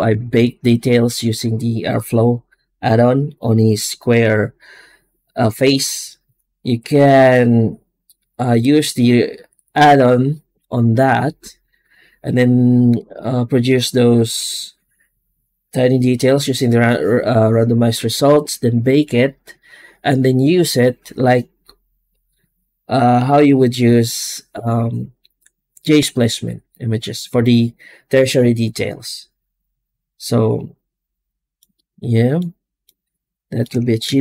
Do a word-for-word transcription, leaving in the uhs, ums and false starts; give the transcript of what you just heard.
I baked details using the Airflow add-on on his square uh, face. You can uh, use the add-on on that and then uh, produce those tiny details using the ra uh, randomized results, then bake it, and then use it like uh, how you would use um, JSplacement images for the tertiary details. So yeah, that could be achieved.